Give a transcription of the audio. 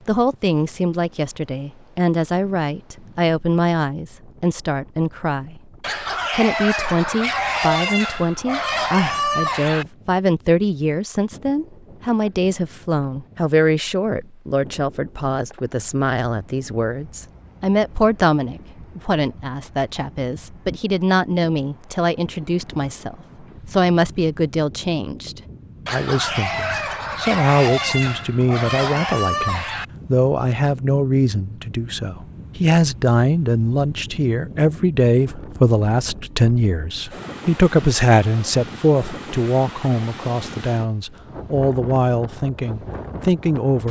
The whole thing seemed like yesterday, and as I write, I open my eyes and start and cry. Can it be 20, 5 and 20? I drove 5 and 30 years since then? How my days have flown. How very short. Lord Chelford paused with a smile at these words. I met poor Dominic. What an ass that chap is. But he did not know me till I introduced myself. So I must be a good deal changed. I was thinking. Somehow it seems to me that I rather like him, though I have no reason to do so. He has dined and lunched here every day for the last 10 years. He took up his hat and set forth to walk home across the downs, all the while thinking over